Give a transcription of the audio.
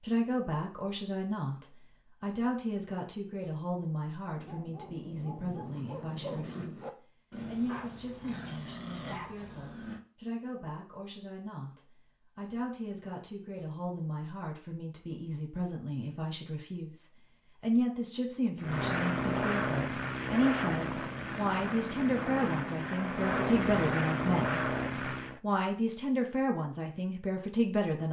Should I go back, or should I not? I doubt he has got too great a hold in my heart for me to be easy presently, if I should refuse. And yet this gypsy connection is so fearful. Should I go back, or should I not? I doubt he has got too great a hold in my heart for me to be easy presently, if I should refuse. And yet this gypsy information makes me fearful. And he said, "Why, these tender fair ones, I think, bear fatigue better than us men. Why, these tender fair ones, I think, bear fatigue better than